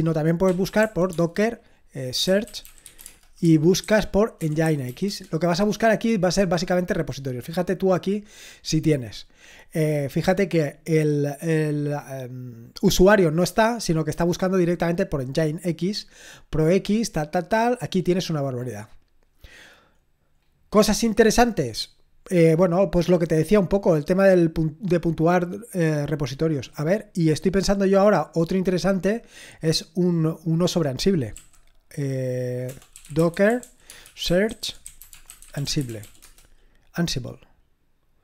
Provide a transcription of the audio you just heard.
sino también puedes buscar por Docker Search y buscas por Nginx. Lo que vas a buscar aquí va a ser básicamente repositorios. Fíjate tú aquí si tienes. Fíjate que el usuario no está, sino que está buscando directamente por Nginx, ProX, tal. Aquí tienes una barbaridad. Cosas interesantes. Bueno, pues lo que te decía un poco, el tema de puntuar repositorios. A ver, y estoy pensando yo ahora, otro interesante es uno sobre Ansible. Docker Search Ansible.